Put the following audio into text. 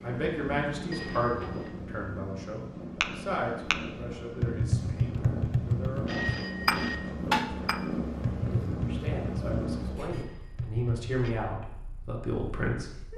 I beg your majesty's pardon, returned Bellechaud. Besides, Russia, there is Spain, where there are understand, so I must explain. And he must hear me out, thought the old prince.